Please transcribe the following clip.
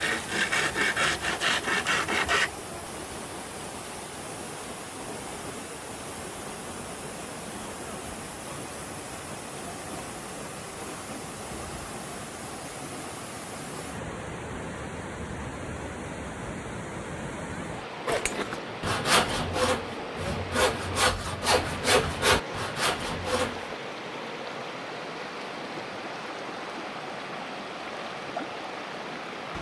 (no speech)